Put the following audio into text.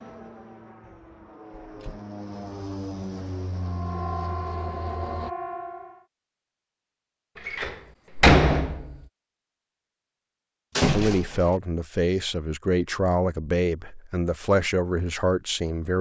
And then he felt in the face of his great trial like a babe, and the flesh over his heart seemed very